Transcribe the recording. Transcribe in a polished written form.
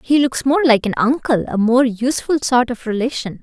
He looks more like an uncle, a more useful sort of relation.